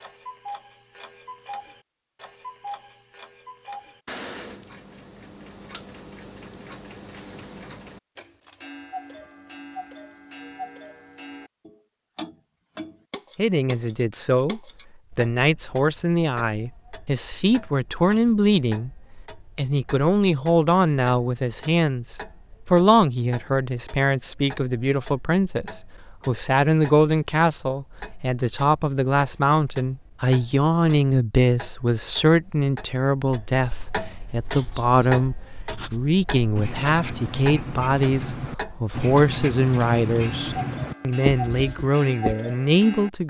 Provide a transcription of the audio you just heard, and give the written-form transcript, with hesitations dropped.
Hitting as it did so, the knight's horse in the eye. His feet were torn and bleeding, and he could only hold on now with his hands. For long he had heard his parents speak of the beautiful princess who sat in the golden castle at the top of the glass mountain, a yawning abyss with certain and terrible death at the bottom, reeking with half-decayed bodies of horses and riders. Men lay groaning there, unable to